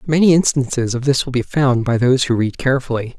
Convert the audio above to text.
Many instances of this will be found by those who read carefully.